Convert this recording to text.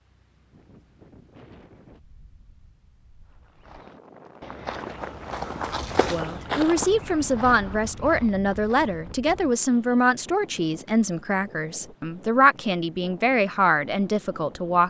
Well, we received from Savant Rest Orton another letter, together with some Vermont store cheese and some crackers. The rock candy being very hard and difficult to walk